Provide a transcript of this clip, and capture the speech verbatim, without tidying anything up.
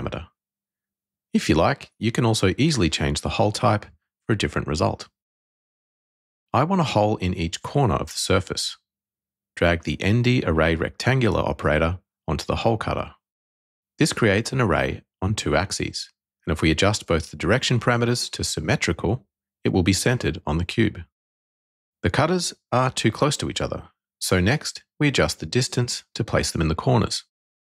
parameter. If you like, you can also easily change the hole type for a different result. I want a hole in each corner of the surface. Drag the N D Array Rectangular operator onto the hole cutter. This creates an array on two axes, and if we adjust both the direction parameters to symmetrical, it will be centered on the cube. The cutters are too close to each other, so next we adjust the distance to place them in the corners.